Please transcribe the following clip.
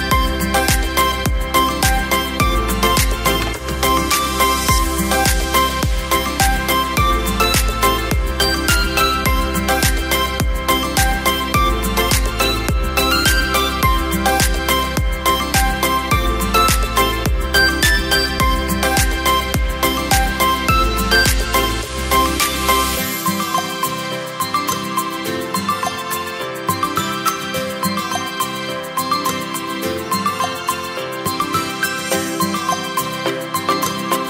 (no speech)